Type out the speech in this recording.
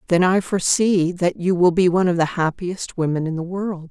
then I foresee that you will be one of the happiest women in the world.